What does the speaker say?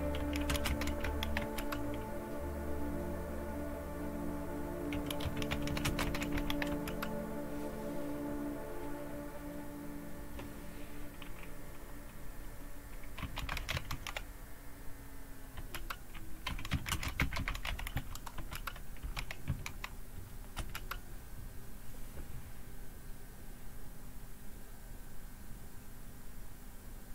(no speech)